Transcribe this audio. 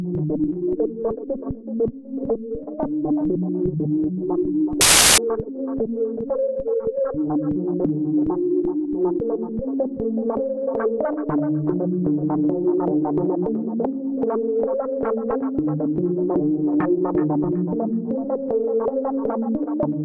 (no speech)